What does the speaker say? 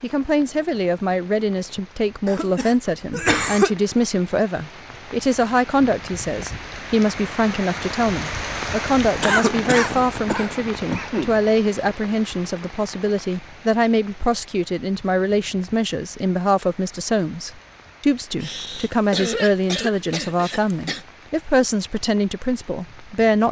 He complains heavily of my readiness to take mortal offence at him, and to dismiss him forever. It is a high conduct, he says. He must be frank enough to tell me. A conduct that must be very far from contributing to allay his apprehensions of the possibility that I may be prosecuted into my relations' measures in behalf of Mr. Solmes. Stoops to come at his early intelligence of our family. If persons pretending to principal bear not